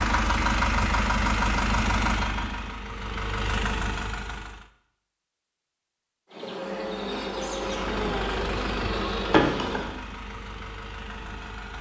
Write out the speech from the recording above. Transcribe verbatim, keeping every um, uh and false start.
(no speech)